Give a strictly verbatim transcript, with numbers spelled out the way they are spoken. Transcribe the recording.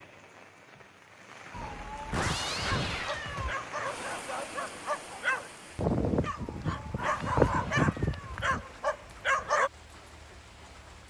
(no speech)